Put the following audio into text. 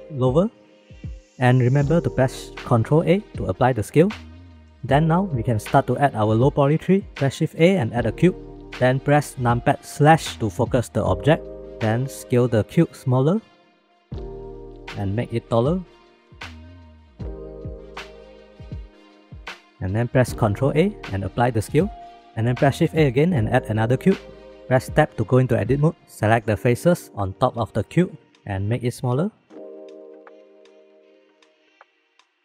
lower, and remember to press Ctrl A to apply the scale. Then now we can start to add our low poly tree. Press Shift A and add a cube. Then press numpad / to focus the object. Then scale the cube smaller and make it taller. And then press Ctrl A and apply the scale. And then press Shift A again and add another cube. Press Tab to go into edit mode. Select the faces on top of the cube and make it smaller.